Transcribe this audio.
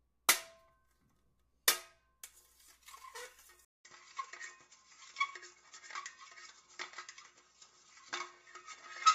(no speech)